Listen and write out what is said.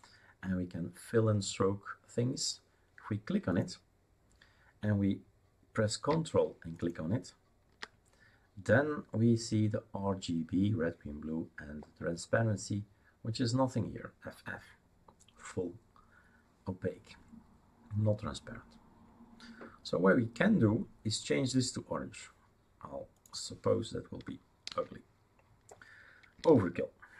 and we can fill and stroke things. If we click on it and we press Ctrl and click on it, then we see the RGB, red, green, blue, and transparency, which is nothing here, FF, full opaque, not transparent. So what we can do is change this to orange. I'll suppose that will be ugly. Overkill.